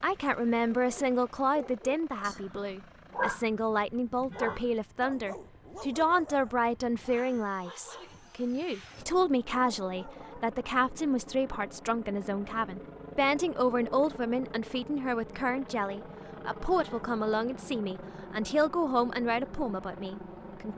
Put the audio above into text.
I can't remember a single cloud that dimmed the happy blue, a single lightning bolt or peal of thunder, to daunt our bright unfearing lives. Can you? He told me casually that the captain was 3 parts drunk in his own cabin, bending over an old woman and feeding her with currant jelly. A poet will come along and see me, and he'll go home and write a poem about me.